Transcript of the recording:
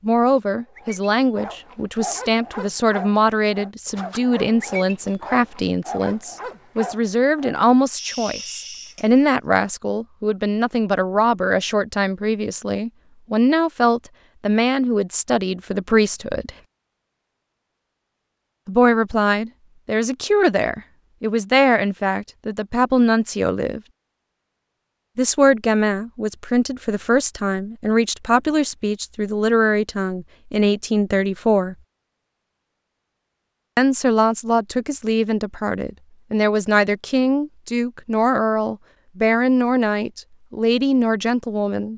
Moreover, his language, which was stamped with a sort of moderated, subdued insolence and crafty insolence, was reserved and almost choice, and in that rascal, who had been nothing but a robber a short time previously, one now felt the man who had studied for the priesthood. The boy replied, "There is a cure there." It was there, in fact, that the papal nuncio lived. This word gamin was printed for the first time and reached popular speech through the literary tongue in 1834. Then Sir Launcelot took his leave and departed, and there was neither king, duke, nor earl, baron nor knight, lady nor gentlewoman,